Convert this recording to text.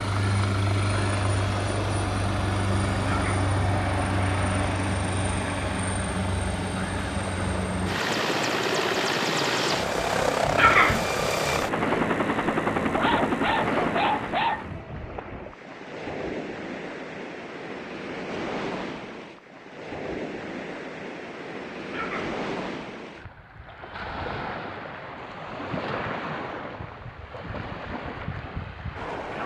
(no speech)